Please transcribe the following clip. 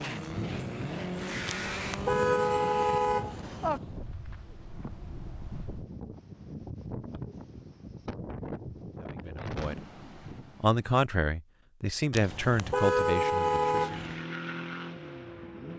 Oh, having been employed. On the contrary, they seem to have turned to cultivation of the